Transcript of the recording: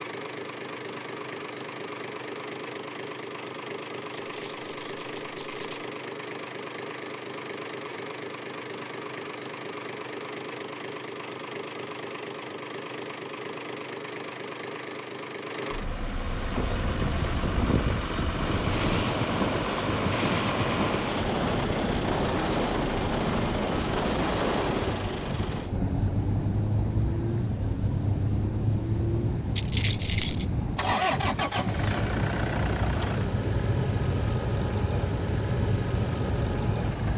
(no speech)